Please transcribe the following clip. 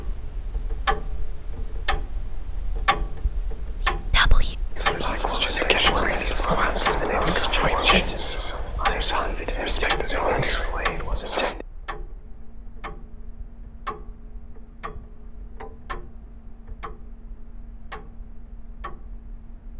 (no speech)